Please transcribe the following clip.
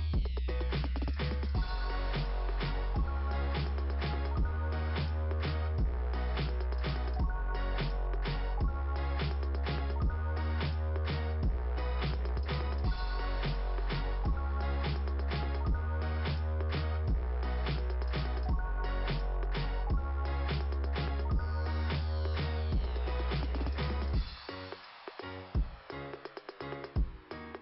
(no speech)